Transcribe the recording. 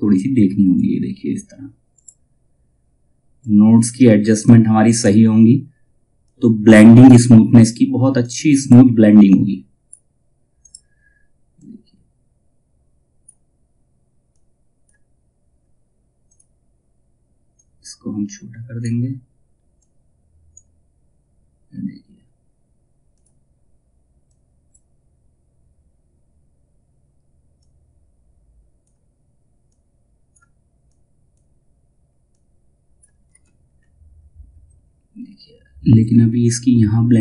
थोड़ी सी देखनी होंगी। ये देखिए इस तरह नोड्स की एडजस्टमेंट हमारी सही होंगी तो ब्लेंडिंग स्मूथनेस की बहुत अच्छी स्मूथ ब्लेंडिंग होगी। इसको हम छोटा कर देंगे। देखिए लेकिन अभी इसकी यहाँ